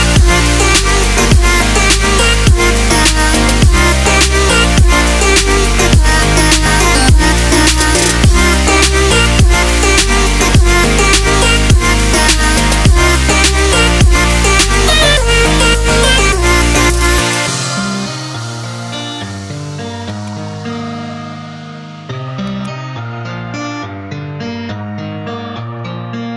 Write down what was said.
(no speech)